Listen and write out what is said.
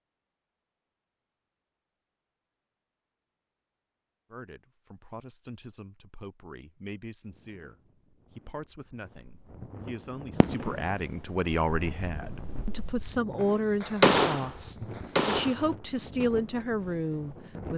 Converted from Protestantism to popery may be sincere. He parts with nothing. He is only superadding to what he already had. To put some order into her thoughts, and she hoped to steal into her room with